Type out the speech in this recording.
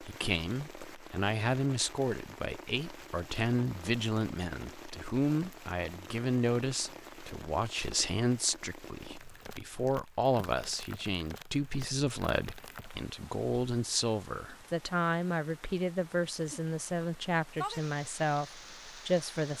He came, and I had him escorted by 8 or 10 vigilant men, to whom I had given notice to watch his hands strictly. Before all of us, he changed 2 pieces of lead into gold and silver. At the time, I repeated the verses in the 7th chapter to myself, just for the